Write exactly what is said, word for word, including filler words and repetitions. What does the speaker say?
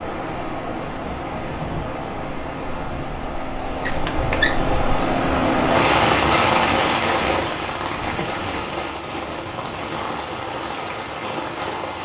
(no speech)